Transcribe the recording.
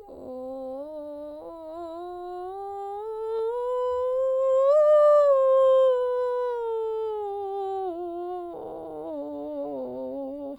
(no speech)